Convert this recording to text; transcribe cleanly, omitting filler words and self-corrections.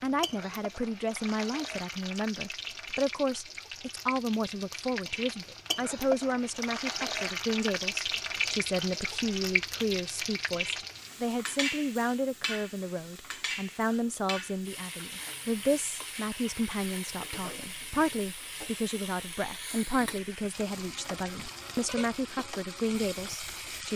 And I've never had a pretty dress in my life that I can remember. But of course, it's all the more to look forward to, isn't it? I suppose you are Mr. Matthew Thetford of Green Gables, she said in a peculiarly clear, sweet voice. They had simply rounded a curve in the road and found themselves in the avenue. With this, Matthew's companion stopped talking, partly because she was out of breath, and partly because they had reached the buggy. Mr. Matthew Cuthbert of Green Gables,